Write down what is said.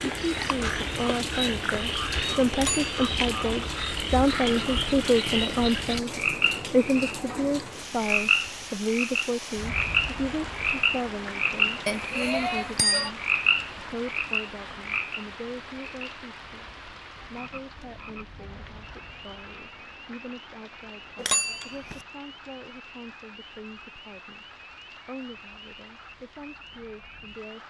All our furniture, from presses and sideboards, down furniture, tables, and armchairs. They can be severe style of Louis XIV, if you wish to sell them anything, human or divine, code or dogma, and majority or feature. Never tell anything about its story, even its outside color. It was the Chancellor who counseled the Queen's department. Only that, the sun appears in the earth